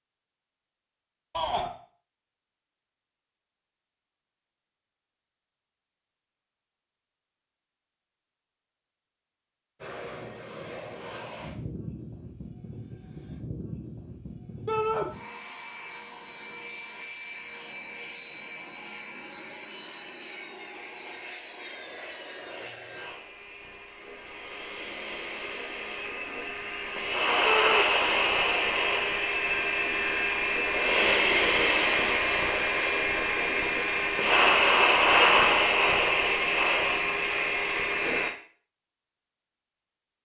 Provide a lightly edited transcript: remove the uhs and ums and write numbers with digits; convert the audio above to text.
(no speech)